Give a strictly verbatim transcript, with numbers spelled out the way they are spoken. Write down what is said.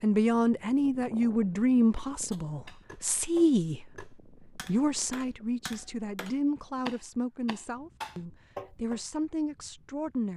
and beyond any that you would dream possible. See! Your sight reaches to that dim cloud of smoke in the south. There is something extraordinary